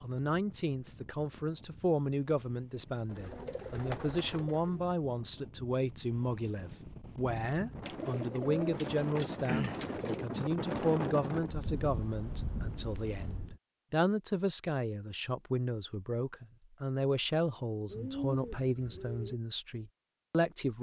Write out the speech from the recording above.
On the 19th, the conference to form a new government disbanded, and the opposition one by one slipped away to Mogilev, where, under the wing of the General Staff, they continued to form government after government until the end. Down the Tverskaya, the shop windows were broken, and there were shell holes and torn up paving stones in the street. Collective